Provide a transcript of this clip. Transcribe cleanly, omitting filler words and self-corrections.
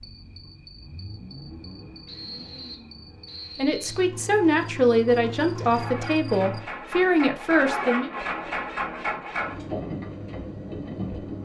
And it squeaked so naturally that I jumped off the table, fearing at first the